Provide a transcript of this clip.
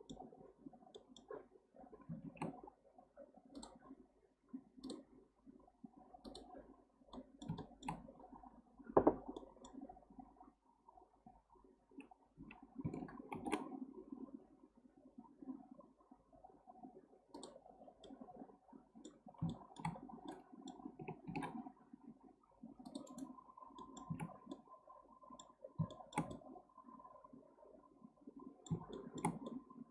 (no speech)